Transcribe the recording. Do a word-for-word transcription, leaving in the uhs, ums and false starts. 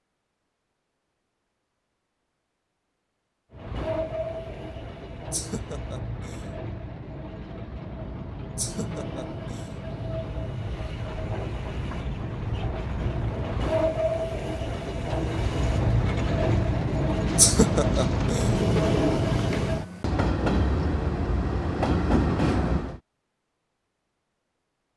(no speech)